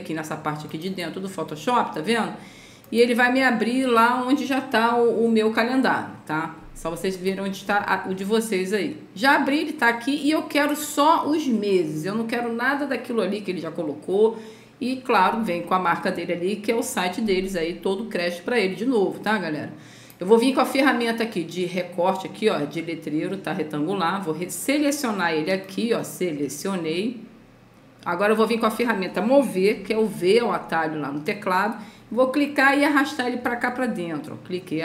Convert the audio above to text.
aqui nessa parte aqui de dentro do Photoshop, tá vendo? E ele vai me abrir lá onde já tá o meu calendário, tá? Só vocês verem onde está o de vocês aí. Já abri, ele tá aqui e eu quero só os meses. Eu não quero nada daquilo ali que ele já colocou. E, claro, vem com a marca dele ali, que é o site deles aí, todo crédito para ele de novo, tá, galera? Eu vou vir com a ferramenta aqui de recorte aqui, ó, de letreiro, tá, retangular. Vou selecionar ele aqui, ó, selecionei. Agora eu vou vir com a ferramenta mover, que é o V, é o atalho lá no teclado. Vou clicar e arrastar ele para cá para dentro, ó. Cliquei.